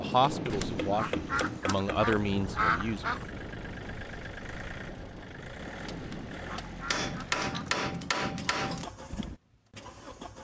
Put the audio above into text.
hospitals of Washington, among other means of amusement.